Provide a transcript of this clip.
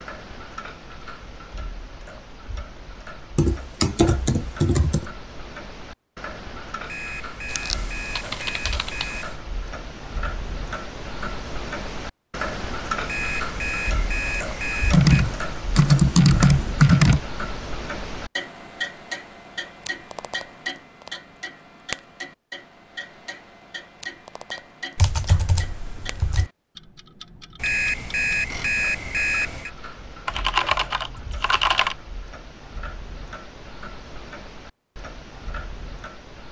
(no speech)